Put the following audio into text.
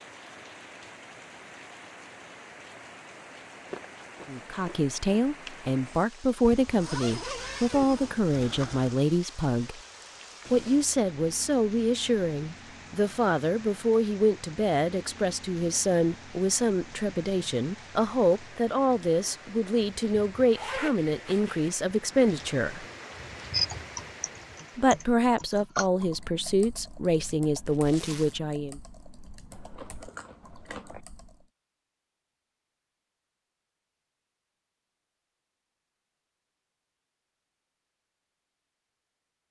Cock his tail and bark before the company with all the courage of my lady's pug. What you said was so reassuring. The father, before he went to bed, expressed to his son, with some trepidation, a hope that all this would lead to no great permanent increase of expenditure. But perhaps of all his pursuits, racing is the one to which I am.